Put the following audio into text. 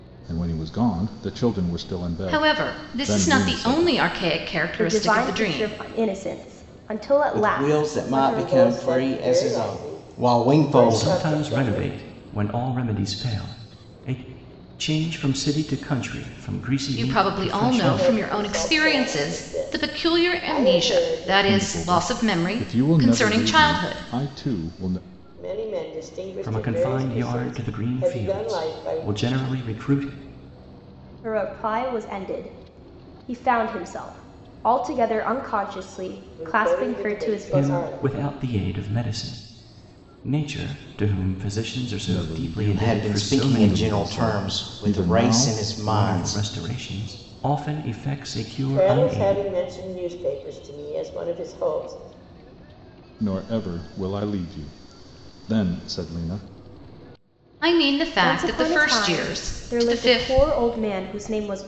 And when he was gone, the children were still in bed. However, this is not the only archaic characteristic of the dream. Innocence, until at last, wheels that might become free as his own. While Wingfold sometimes renovate when all remedies fail. A change from city to country, from greasy. You probably all know from your own experiences the peculiar amnesia, that is, loss of memory concerning childhood. I too will from a confined yard to the green fields, will generally recruit. Heroic pie was ended. He found himself, altogether unconsciously, clasping her to his bosom. Without the aid of medicine. Nature, to whom physicians are so deeply indebted for speaking in general terms, with the race in his mind, restorations, often effects a cure unaided. Having mentioned newspapers to me as one of his hopes. Nor ever will I leave you. Then, said Lena. I mean the fact that the first years, there lived a poor old man whose name was